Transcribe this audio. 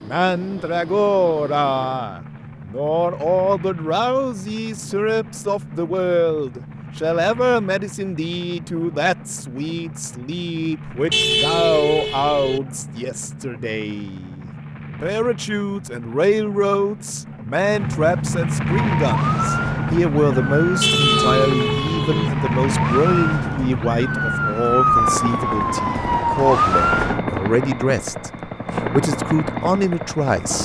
Mandragora, nor all the drowsy syrups of the world shall ever medicine thee to that sweet sleep which thou ought'st yesterday. Parachutes and railroads, man-traps and spring guns, here were the most entirely even and the most brilliantly white of all conceivable teeth, cork-like, already dressed, which it could on in a trice